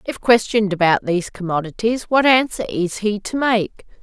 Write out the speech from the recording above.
If questioned about these commodities, what answer is he to make?